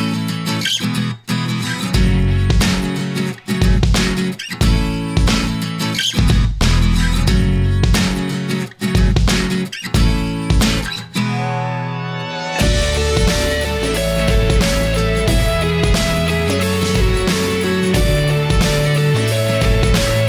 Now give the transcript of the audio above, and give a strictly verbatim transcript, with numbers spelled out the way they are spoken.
(no speech)